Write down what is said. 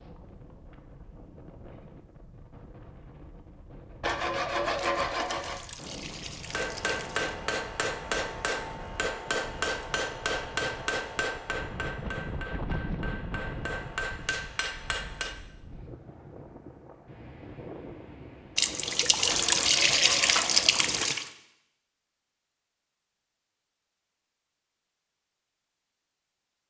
(no speech)